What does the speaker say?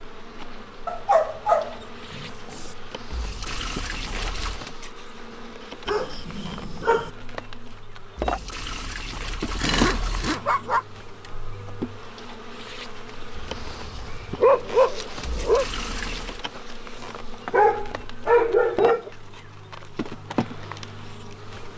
(no speech)